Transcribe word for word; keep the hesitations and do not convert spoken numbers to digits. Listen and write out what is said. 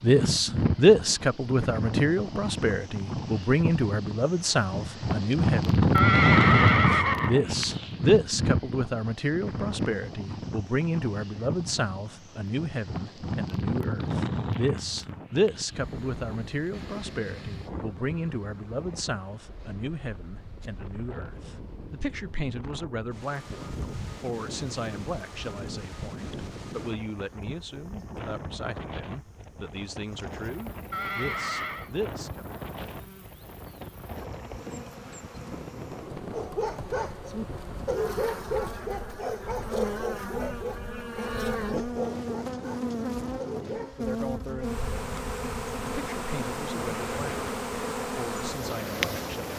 This, this, coupled with our material prosperity, will bring into our beloved South a new heaven. This, this, coupled with our material prosperity, will bring into our beloved South a new heaven and a new earth. This, this, coupled with our material prosperity, will bring into our beloved South a new heaven and a new earth. The picture painted was a rather black one, or since I am black, shall I say point. But will you let me assume, without reciting them, that these things are true? This, this, they're going through it. The picture painted was a rather black, or since I am black, shall I